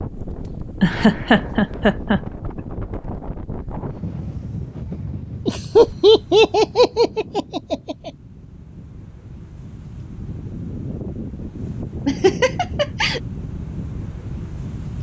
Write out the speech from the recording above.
(no speech)